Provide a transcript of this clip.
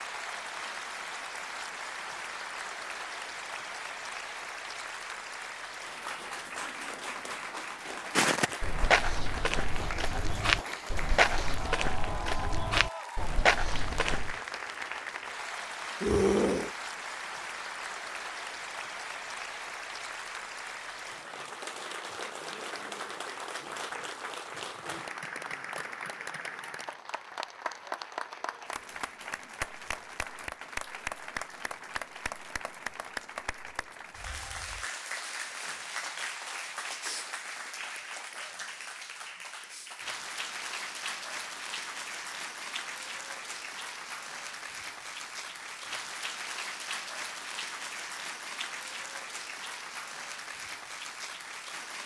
(no speech)